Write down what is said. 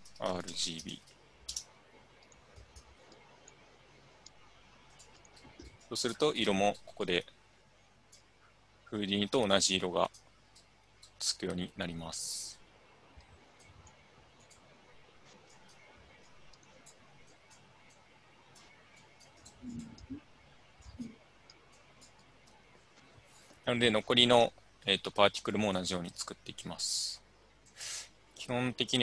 RGB。そうすると色もここでフーディニと同じ色がつくようになります。なので残りのパーティクルも同じように作っていきます。基本的に